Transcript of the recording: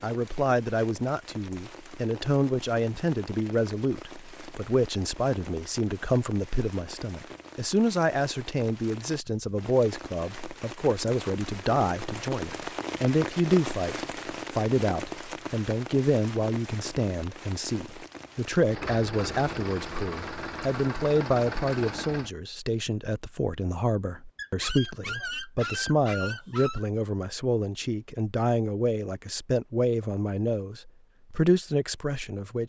I replied that I was not too weak, in a tone which I intended to be resolute, but which, in spite of me, seemed to come from the pit of my stomach. As soon as I ascertained the existence of a boys' club, of course I was ready to die to join it. And if you do fight, fight it out, and don't give in while you can stand and see. The trick, as was afterwards proved, had been played by a party of soldiers stationed at the fort in the harbor. Sweetly, but the smile, rippling over my swollen cheek and dying away like a spent wave on my nose, produced an expression of which